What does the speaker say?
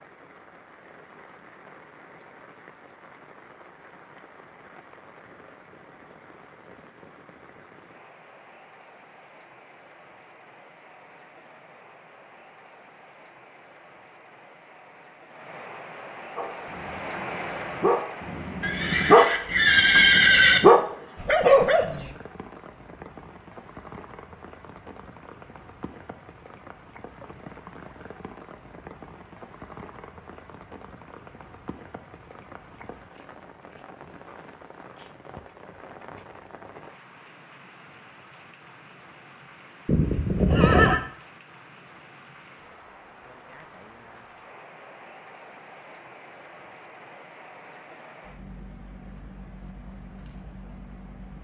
(no speech)